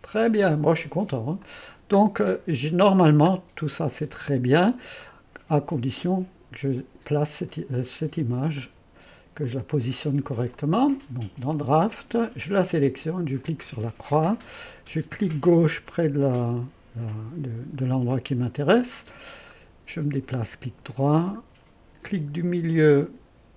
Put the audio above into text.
Très bien, moi je suis content. Hein. Donc normalement tout ça c'est très bien, à condition que je place cette image, que je la positionne correctement. Donc dans Draft, je la sélectionne, je clique sur la croix, je clique gauche près de l'endroit qui m'intéresse, je me déplace, clic droit, clic du milieu,